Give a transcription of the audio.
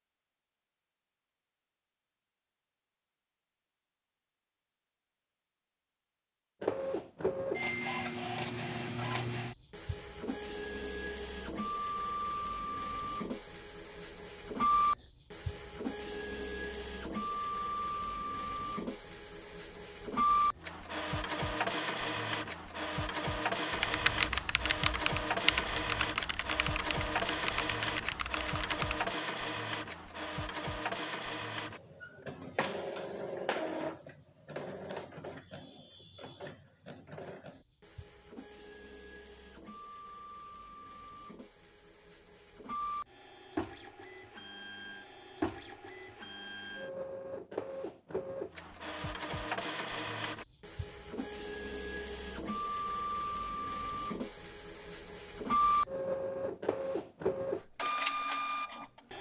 (no speech)